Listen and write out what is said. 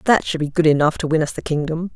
That should be good enough to win us the kingdom.